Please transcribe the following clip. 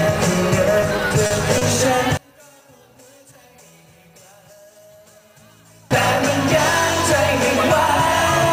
(no speech)